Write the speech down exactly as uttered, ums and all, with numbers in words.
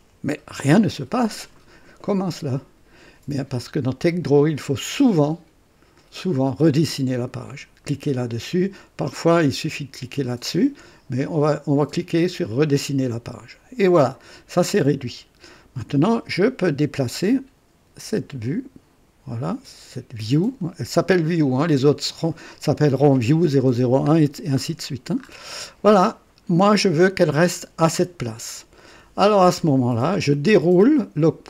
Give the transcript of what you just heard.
Mais rien ne se passe. Comment cela? Bien parce que dans TechDraw, il faut souvent, souvent redessiner la page. Cliquez là-dessus. Parfois, il suffit de cliquer là-dessus, mais on va, on va cliquer sur redessiner la page. Et voilà, ça c'est réduit. Maintenant, je peux déplacer cette vue. Voilà, cette view. Elle s'appelle view, hein, les autres s'appelleront view zéro zéro un et, et ainsi de suite. Hein. Voilà, moi je veux qu'elle reste à cette place. Alors à ce moment-là, je déroule le,